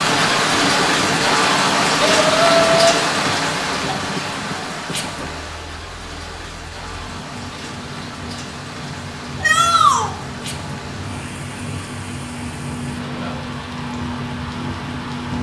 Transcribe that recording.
(no speech)